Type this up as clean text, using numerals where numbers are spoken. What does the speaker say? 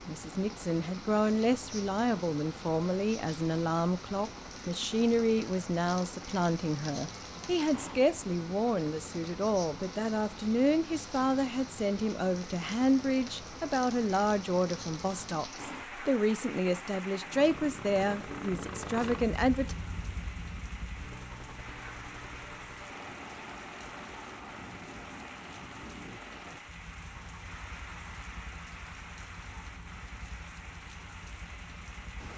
Mrs. Nixon had grown less reliable than formerly as an alarm clock. Machinery was now supplanting her. He had scarcely worn the suit at all, but that afternoon his father had sent him over to Hanbridge about a large order from Bostocks, the recently established drapers there, whose extravagant